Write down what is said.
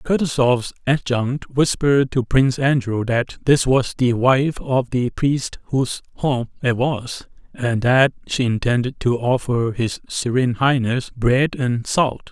Kutuzov's adjutant whispered to Prince Andrew that this was the wife of the priest whose home it was, and that she intended to offer His Serene Highness bread and salt.